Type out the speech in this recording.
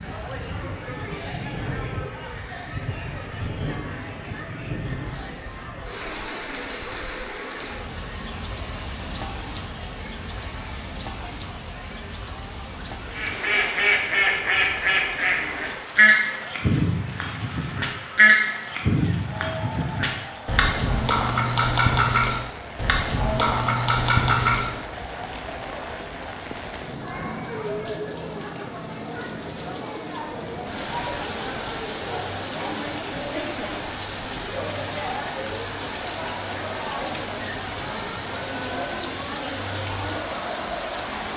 (no speech)